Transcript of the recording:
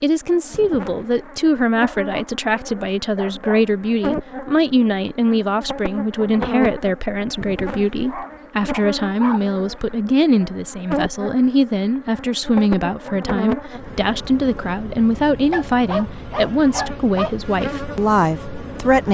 It is conceivable that two hermaphrodites attracted by each other's greater beauty might unite and leave offspring which would inherit their parents' greater beauty. After a time, the male was put again into the same vessel, and he then, after swimming about for a time, dashed into the crowd and without any fighting, at once took away his wife. Live. Threatening.